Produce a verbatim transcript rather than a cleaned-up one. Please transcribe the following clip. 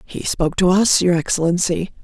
He spoke to us, Your Excellency.